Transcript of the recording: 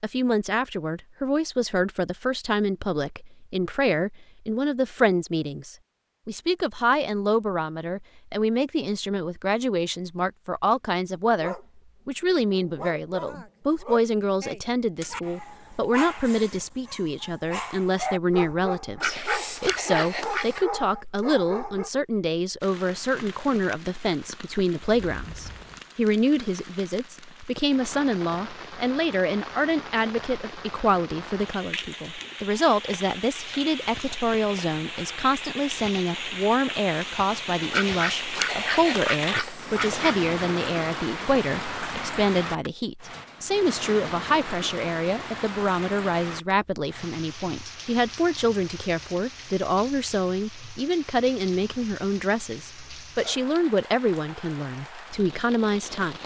A few months afterward, her voice was heard for the first time in public, in prayer, in one of the Friends meetings. We speak of high and low barometer, and we make the instrument with graduations marked for all kinds of weather, which really mean but very little. Both boys and girls attended this school, but were not permitted to speak to each other unless they were near relatives. If so, they could talk a little on certain days over a certain corner of the fence between the playgrounds. He renewed his visits, became a son-in-law, and later an ardent advocate of equality for the colored people. The result is that this heated equatorial zone is constantly sending up warm air caused by the inrush of colder air, which is heavier than the air at the equator, expanded by the heat. The same is true of a high-pressure area if the barometer rises rapidly from any point. She had 4 children to care for, did all her sewing, even cutting and making her own dresses. But she learned what everyone can learn, to economize time.